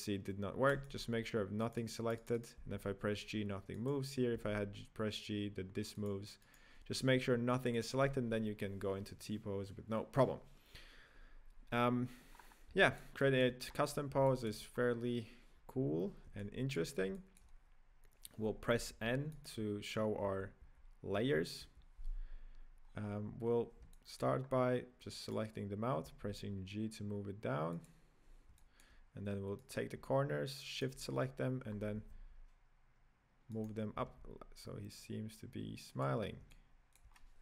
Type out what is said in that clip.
See, it did not work. Just make sure I have nothing selected, and if I press G, nothing moves here. If I had press G, then this moves. Just make sure nothing is selected, and then you can go into T-pose with no problem. Yeah, create custom pose is fairly cool and interesting. We'll press N to show our layers. We'll start by just selecting them out, pressing G to move it down. And then we'll take the corners, shift select them, and then move them up. So he seems to be smiling.